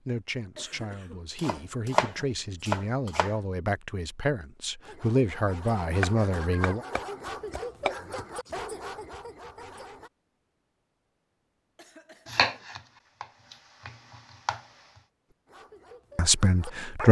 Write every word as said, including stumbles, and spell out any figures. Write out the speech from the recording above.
No chance child was he, for he could trace his genealogy all the way back to his parents, who lived hard by, his mother being the... spend